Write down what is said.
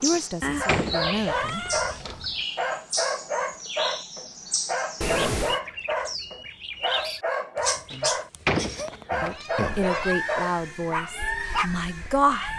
Yours doesn't seem to be American. In a great loud voice. My God!